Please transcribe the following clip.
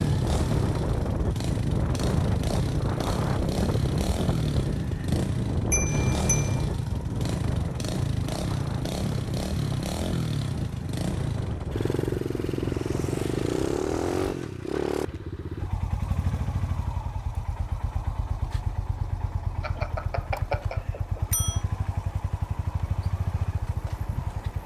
(no speech)